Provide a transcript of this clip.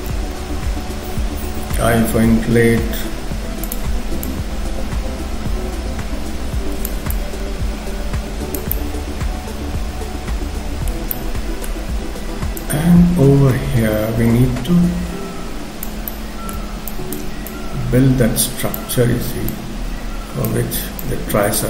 I find plate. And over here we need to build that structure, you see, for which the tries are